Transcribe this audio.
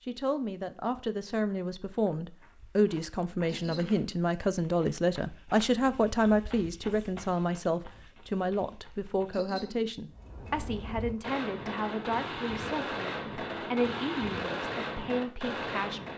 She told me, that after the ceremony was performed, (odious confirmation of a hint in my cousin Dolly's letter,) I should have what time I pleased to reconcile myself to my lot before cohabitation. Essie had intended to have a dark blue silk linen, and an evening dress of pale pink cashmere.